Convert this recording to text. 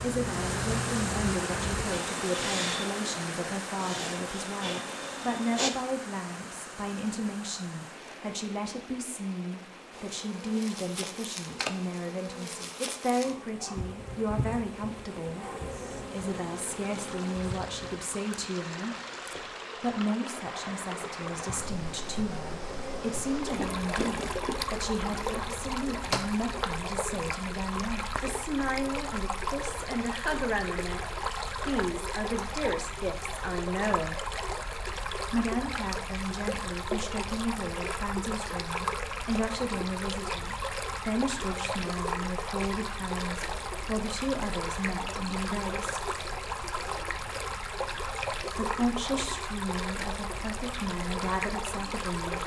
Isabel lived and wondered what she thought of the apparent relations of her father with his wife, but never by a glance, by an intimation, had she let it be seen that she deemed them deficient in an air of intimacy. "It's very pretty. You are very comfortable." Isabel scarcely knew what she could say to her, but no such necessity was distinct to her. It seemed to her, indeed, that she had absolutely nothing to say to Madame Lange. A smile and a kiss and a hug around the neck, these are the dearest gifts I know. Madame Catherine gently pushed open the door of Franz's room and ushered in the visitor, then stood smiling with folded hands, while the two others met and embraced. The conscious stream of a perfect manner gathered itself within me,